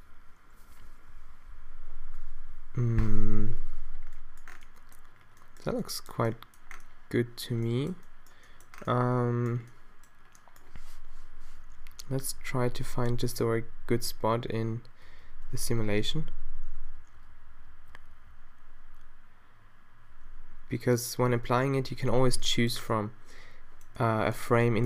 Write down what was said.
That looks quite good to me. Let's try to find just a very good spot in the simulation, because when applying it you can always choose from a frame in